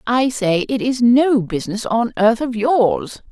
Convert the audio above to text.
I say it is no business on earth of yours.